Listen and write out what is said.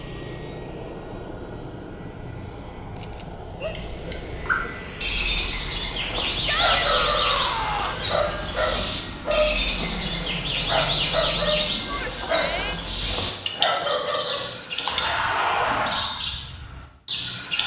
(no speech)